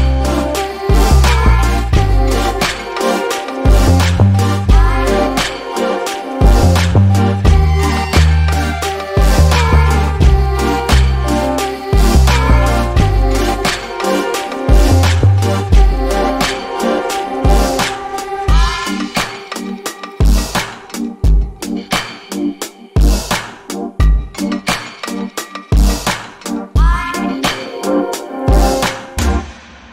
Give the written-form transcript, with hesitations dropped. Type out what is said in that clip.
(no speech)